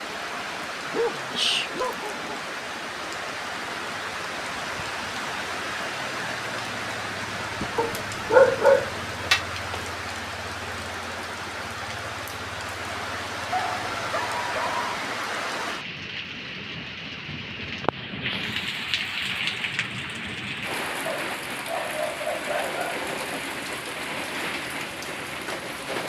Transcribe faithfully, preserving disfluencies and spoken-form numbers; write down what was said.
(no speech)